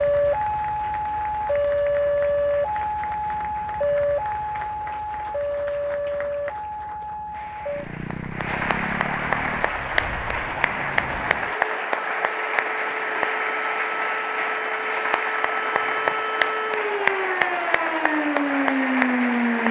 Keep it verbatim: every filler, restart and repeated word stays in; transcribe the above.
(no speech)